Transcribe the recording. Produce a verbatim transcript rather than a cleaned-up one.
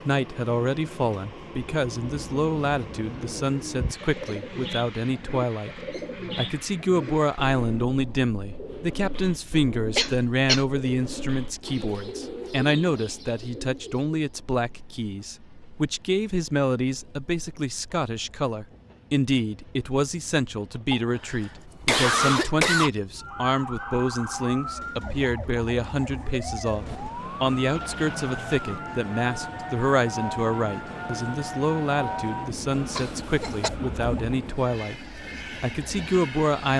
Night had already fallen, because in this low latitude the sun sets quickly, without any twilight. I could see Gueboroa Island only dimly. The captain's fingers then ran over the instrument's keyboards, and I noticed that he touched only its black keys, which gave his melodies a basically Scottish color. Indeed, it was essential to beat a retreat, because some twenty natives, armed with bows and slings, appeared barely a hundred paces off. On the outskirts of a thicket that masked the horizon to our right, as in this low latitude the sun sets quickly, without any twilight. I could see Gueboroa Island